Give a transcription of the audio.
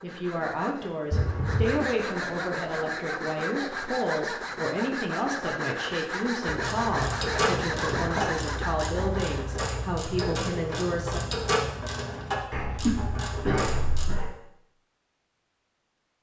If you are outdoors, stay away from overhead electric wires, poles, or anything else that might shake loose and fall, such as the cornices of tall buildings. How people can endure